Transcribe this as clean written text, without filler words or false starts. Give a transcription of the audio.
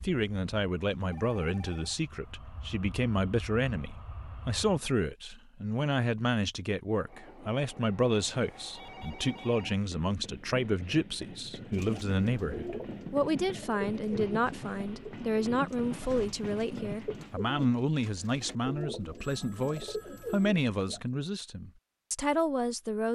Fearing that I would let my brother into the secret, she became my bitter enemy. I saw through it, and when I had managed to get work, I left my brother's house and took lodgings amongst a tribe of gypsies who lived in the neighborhood. What we did find and did not find, there is not room fully to relate here. A man only has nice manners and a pleasant voice. How many of us can resist him? His title was The Rose